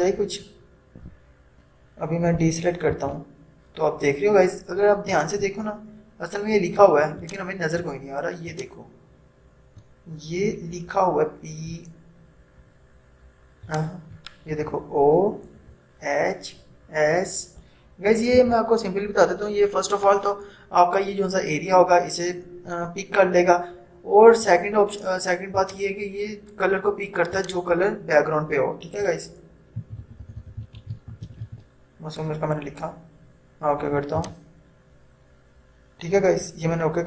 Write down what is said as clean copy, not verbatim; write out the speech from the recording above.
कुछ। अभी मैं डीसेलेक्ट करता हूँ तो आप देख रहे हो गाइस, अगर आप ध्यान से देखो ना, असल में ये लिखा हुआ है लेकिन हमें नज़र कोई नहीं आ रहा। ये देखो, ये लिखा हुआ है पी, ये देखो OHS। गाइस ये मैं आपको सिंपली बता देता हूँ, ये फर्स्ट ऑफ ऑल तो आपका ये जो सा एरिया होगा इसे पिक कर लेगा, और सेकंड बात ये है कि ये कलर को पिक करता है जो कलर बैकग्राउंड पे हो। ठीक है गाइस, मसूम का मैंने लिखा, मैं ओके करता हूँ। ठीक है गाइस, ये मैंने ओके